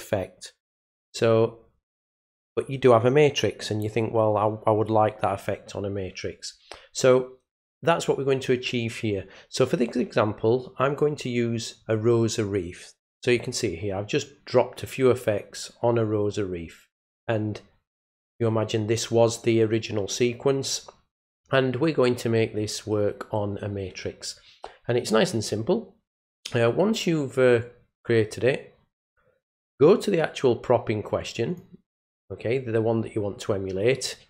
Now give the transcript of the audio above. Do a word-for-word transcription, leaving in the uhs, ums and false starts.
effect. So, but you do have a matrix, and you think, well, I, I would like that effect on a matrix. So that's what we're going to achieve here. So for this example, I'm going to use a Rosa Reef. So you can see here, I've just dropped a few effects on a Rosa Reef, and you imagine this was the original sequence, and we're going to make this work on a matrix. And it's nice and simple. Uh, once you've uh, created it, go to the actual prop in question, okay, the one that you want to emulate.